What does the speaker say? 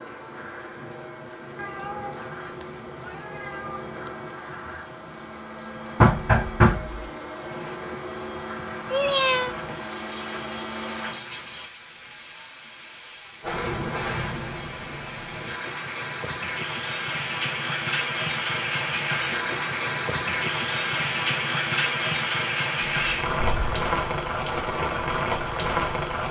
(no speech)